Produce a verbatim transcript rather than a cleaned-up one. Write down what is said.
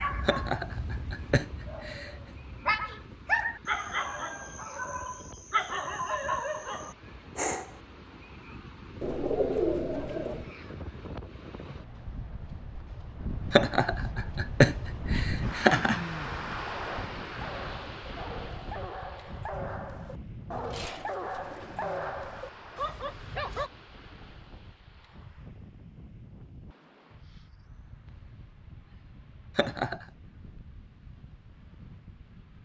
(no speech)